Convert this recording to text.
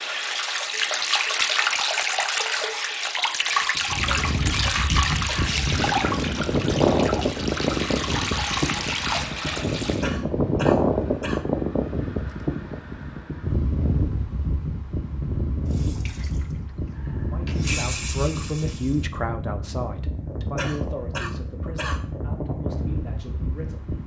Mike is now drunk from the huge crowd outside, by the authorities of the prison, and must be legibly written.